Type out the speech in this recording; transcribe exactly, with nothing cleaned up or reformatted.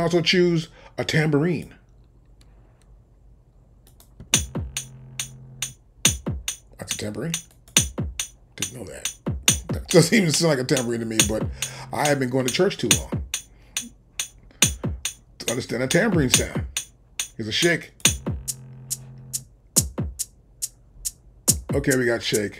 Also choose a tambourine. That's a tambourine? Didn't know that. That doesn't even sound like a tambourine to me, but I have been going to church too long to understand a tambourine sound. Here's a shake. Okay, we got shake.